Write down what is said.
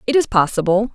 It is possible